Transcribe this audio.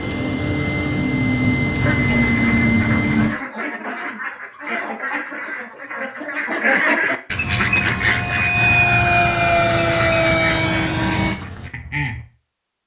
(no speech)